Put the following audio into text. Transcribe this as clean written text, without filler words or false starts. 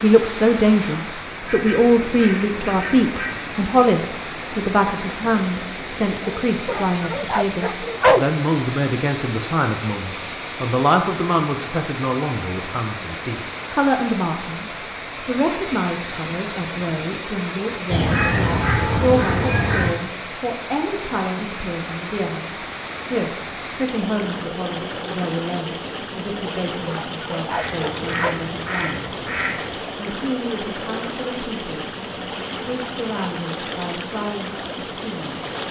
He looked so dangerous that we all three leaped to our feet, and Hollis, with the back of his hand, sent the crease flying off the table. Then Mung made against him the sign of Mung, and the life of the man was fettered no longer with hands and feet. Colour and markings. The recognised colours are grey, brindle, red, black, or white, fawn, or any colour which appears on the deer hunt. Here, Tristan Holmes put Hollis very low, as if debating with himself so to remember his life. And a pool of this handful of people stood surrounded by a silent fear